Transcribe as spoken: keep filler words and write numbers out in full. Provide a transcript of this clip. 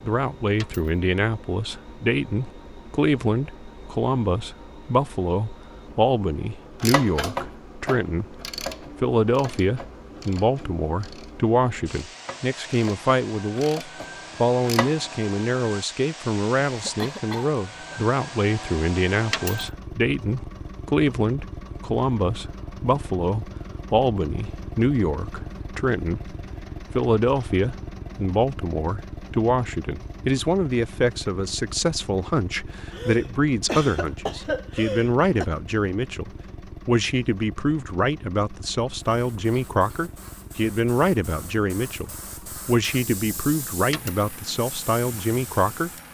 The route lay through Indianapolis, Dayton, Cleveland, Columbus, Buffalo, Albany, New York, Trenton, Philadelphia, and Baltimore to Washington. Next came a fight with a wolf. Following this came a narrow escape from a rattlesnake in the road. The route lay through Indianapolis, Dayton, Cleveland, Columbus, Buffalo, Albany, New York, Trenton, Philadelphia, and Baltimore to Washington. It is one of the effects of a successful hunch that it breeds other hunches. He had been right about Jerry Mitchell. Was he to be proved right about the self-styled Jimmy Crocker? He had been right about Jerry Mitchell. Was he to be proved right about the self-styled Jimmy Crocker?